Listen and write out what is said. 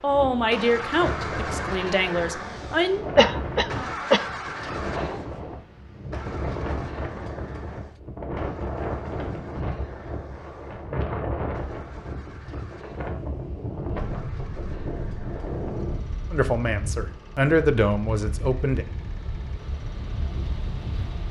Oh, my dear Count, exclaimed Danglars, Wonderful man, sir. Under the dome was its open day.